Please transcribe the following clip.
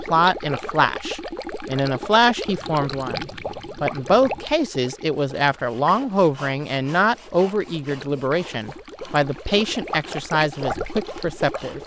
plot and a flash. And in a flash, he formed one. But in both cases, it was after long hovering and not over-eager deliberation, by the patient exercise of his quick perceptive.